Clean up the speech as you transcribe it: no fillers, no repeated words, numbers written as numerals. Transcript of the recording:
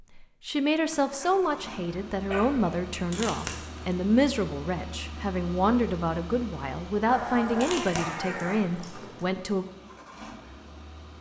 She made herself so much hated that her own mother turned her off, and the miserable wretch, having wandered about a good while without finding anybody to take her in, went to